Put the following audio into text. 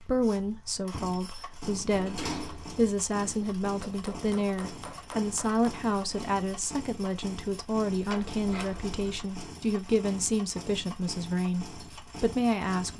Berwin, so-called, was dead. His assassin had melted into thin air, and the silent house had added a second legend to its already uncanny reputation. "You have given seems sufficient, Mrs. Vrain. But may I ask